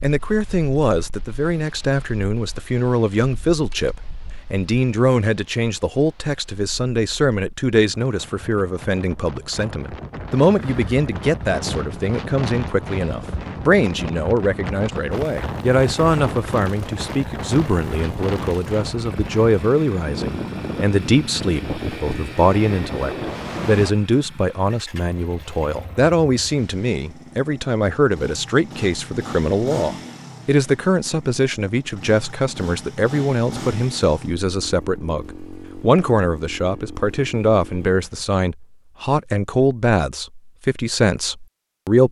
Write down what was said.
And the queer thing was that the very next afternoon was the funeral of young Fizzlechip, and Dean Drone had to change the whole text of his Sunday sermon at 2 days' notice for fear of offending public sentiment. The moment you begin to get that sort of thing, it comes in quickly enough. Brains, you know, are recognized right away. Yet I saw enough of farming to speak exuberantly in political addresses of the joy of early rising and the deep sleep, both of body and intellect, that is induced by honest manual toil. That always seemed to me, every time I heard of it, a straight case for the criminal law. It is the current supposition of each of Jeff's customers that everyone else but himself uses a separate mug. One corner of the shop is partitioned off and bears the sign, "Hot and Cold Baths, 50 cents. Real